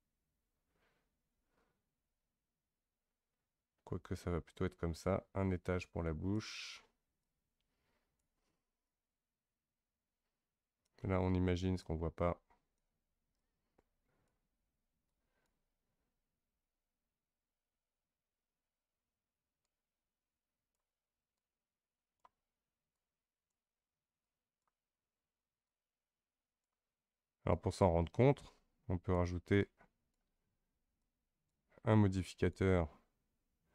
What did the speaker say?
Quoique ça va plutôt être comme ça. Un étage pour la bouche. Là, on imagine ce qu'on voit pas. Alors pour s'en rendre compte, on peut rajouter un modificateur